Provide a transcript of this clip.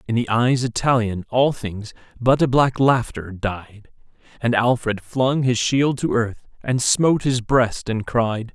In the eyes Italian all things but a black laughter died, and Alfred flung his shield to earth and smote his breast and cried,